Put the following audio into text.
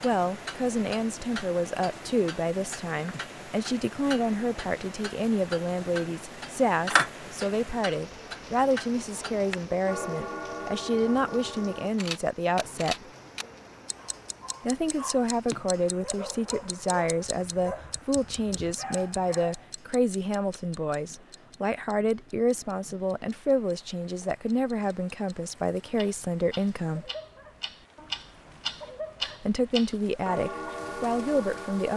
Well, Cousin Anne's temper was up, too, by this time, and she declined on her part to take any of the landlady's sass, so they parted, rather to Mrs. Cary's embarrassment, as she did not wish to make enemies at the outset. Nothing could so have accorded with their secret desires as the fool changes made by the crazy Hamilton boys, light-hearted, irresponsible, and frivolous changes that could never have been compassed by the Cary's slender income, and took them to the attic, while Gilbert from the